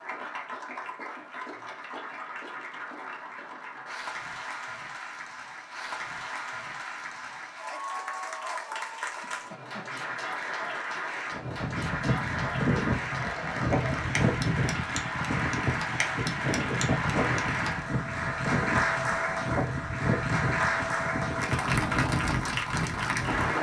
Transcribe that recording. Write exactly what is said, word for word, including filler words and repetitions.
(no speech)